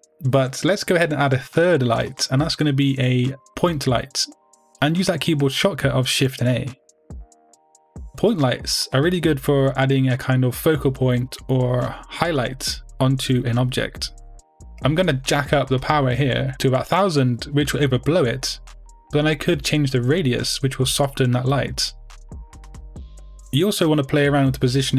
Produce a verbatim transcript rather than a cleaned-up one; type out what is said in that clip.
But let's go ahead and add a third light, and that's going to be a point light, and use that keyboard shortcut of Shift and A. Point lights are really good for adding a kind of focal point or highlight onto an object. I'm going to jack up the power here to about one thousand, which will overblow it, but then I could change the radius, which will soften that light. You also want to play around with the position